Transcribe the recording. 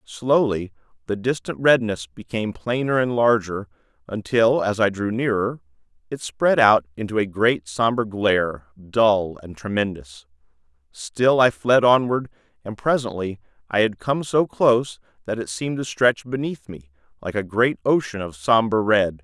Slowly, the distant redness became plainer and larger until, as I drew nearer, it spread out into a great somber glare, dull and tremendous. Still I fled onward, and presently I had come so close that it seemed to stretch beneath me, like a great ocean of somber red.